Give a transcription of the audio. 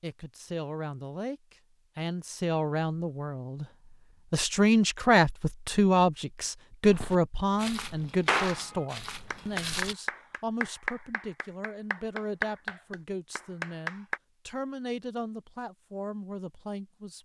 It could sail around the lake and sail around the world. A strange craft with two objects, good for a pond and good for a storm. Angles, almost perpendicular and better adapted for goats than men, terminated on the platform where the plank was